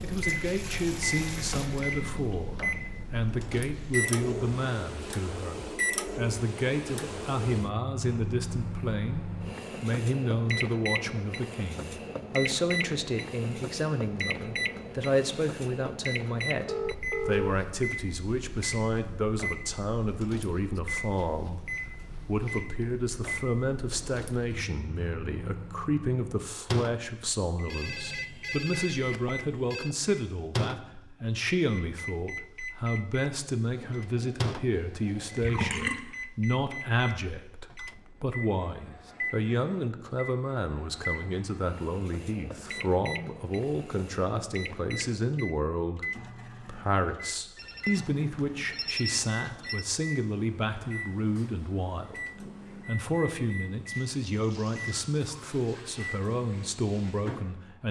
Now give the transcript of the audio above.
It was a gate she had seen somewhere before, and the gate revealed the man to her, as the gate of Ahimaaz in the distant plain made him known to the watchman of the king. I was so interested in examining the mummy that I had spoken without turning my head. They were activities which, beside those of a town, a village, or even a farm, would have appeared as the ferment of stagnation merely, a creeping of the flesh of somnolence. But Mrs. Yeobright had well considered all that, and she only thought how best to make her visit appear to Eustacia, not abject, but wise. A young and clever man was coming into that lonely heath, throb of all contrasting places in the world, Paris. These beneath which she sat were singularly battered, rude and wild, and for a few minutes Mrs. Yeobright dismissed thoughts of her own storm-broken